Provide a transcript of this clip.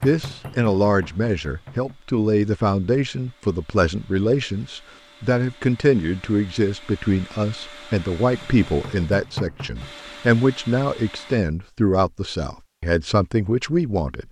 This, in a large measure, helped to lay the foundation for the pleasant relations that have continued to exist between us and the white people in that section, and which now extend throughout the South. We had something which we wanted,